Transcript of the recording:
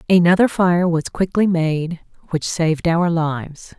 Another fire was quickly made, which saved our lives.